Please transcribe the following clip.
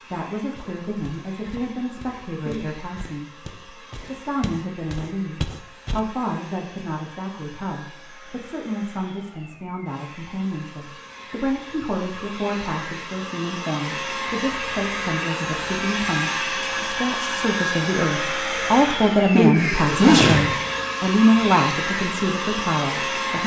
That was as clear to him as if he had been a spectator of their passing. The stallion had been in the lead. How far, Zeb could not exactly tell; but certainly some distance beyond that of companionship. The branch comported to afford passage for a human form. The disc-shaped tendrils of its drooping trunk, the scratched surface of the earth, all told that a man had passed that way. And even a laugh at the conceit of her power, the